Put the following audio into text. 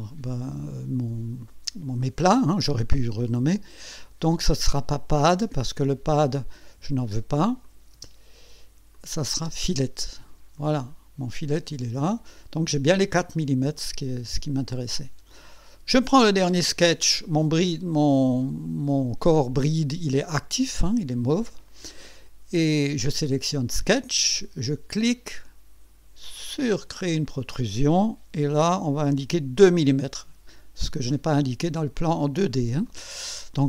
mes plats, hein, j'aurais pu renommer. Donc ça ne sera pas pâde, parce que le pâde, je n'en veux pas. Ça sera filette. Voilà, mon filet, il est là. Donc j'ai bien les 4 mm, ce qui m'intéressait. Je prends le dernier sketch. Mon corps bride, il est actif, hein, il est mauve. Et je sélectionne sketch, je clique sur créer une protrusion, et là on va indiquer 2 mm, ce que je n'ai pas indiqué dans le plan en 2D. Hein. Donc